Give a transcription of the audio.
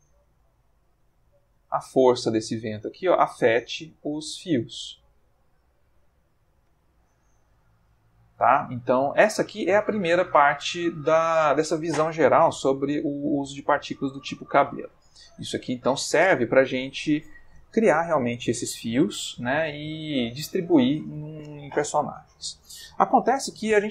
a força desse vento aqui, ó, afete os fios. Tá? Então, essa aqui é a primeira parte dessa visão geral sobre o uso de partículas do tipo cabelo. Isso aqui, então, serve para a gente criar realmente esses fios, né, e distribuir em personagens. Acontece que a gente